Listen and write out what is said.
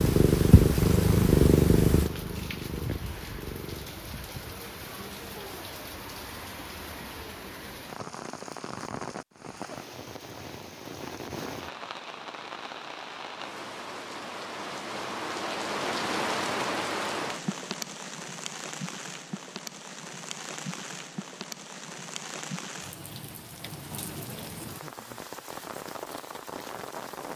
(no speech)